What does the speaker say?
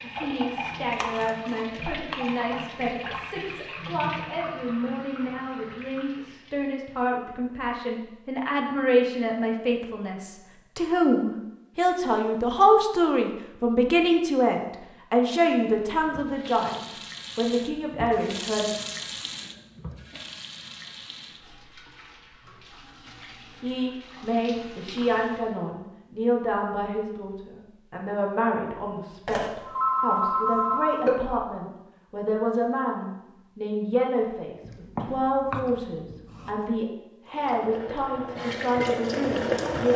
He staggered out of my perfectly nice bed at 6 o'clock every morning now, with Lane's sternest heart with compassion and admiration at my faithfulness. To whom? He'll tell you the whole story from beginning to end, and show you the tongues of the giants. When the king of Erin heard he made the Shee Gannon kneel down by his daughter, and they were married on the spot. House with a great apartment where there was a man named Yellow Face with 12 daughters, and the hair was tied to the side of the room.